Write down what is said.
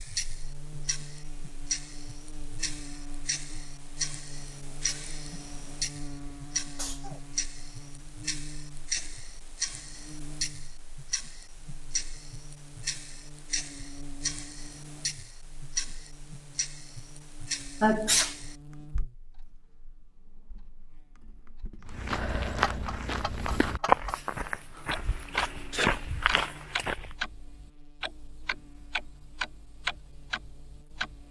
(no speech)